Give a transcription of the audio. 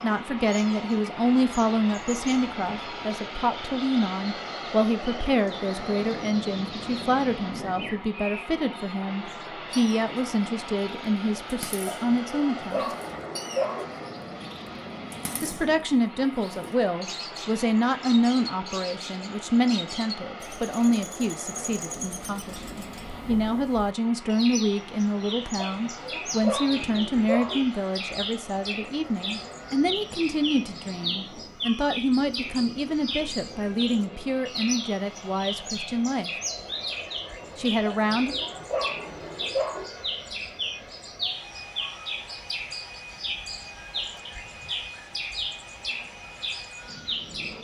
not forgetting that he was only following up his handicraft as a prop to lean on while he prepared those greater engines which he flattered himself would be better fitted for him, he yet was interested in his pursuit on its own account. This production of dimples at will was a not unknown operation which many attempted, but only a few succeeded in accomplishing. He now had lodgings during the week in the little town, whence he returned to Merrygreen Village every Saturday evening, and then he continued to dream, and thought he might become even a bishop by leading a pure, energetic, wise Christian life. She had a round,